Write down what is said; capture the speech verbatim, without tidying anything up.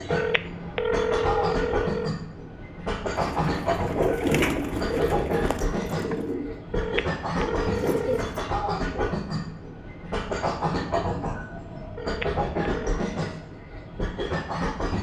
(no speech)